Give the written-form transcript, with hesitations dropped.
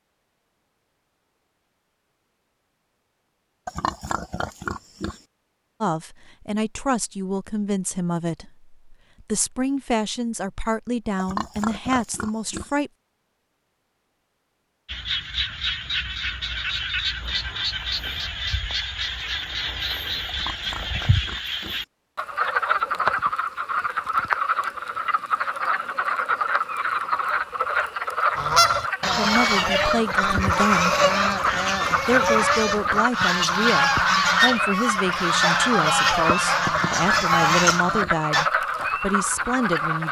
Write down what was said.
love, and I trust you will convince him of it. The spring fashions are partly down, and the hat's the most frightful. I'll never be plagued with him again. There goes Gilbert Blythe on his wheel. Home for his vacation too, I suppose, after my little mother died. But he's splendid when you